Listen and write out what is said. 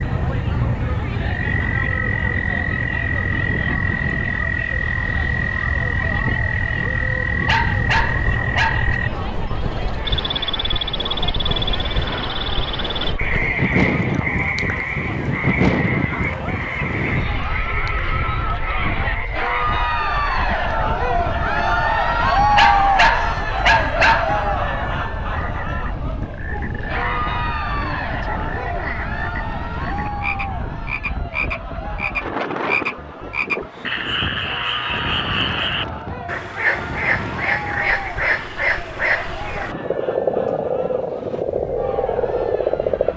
(no speech)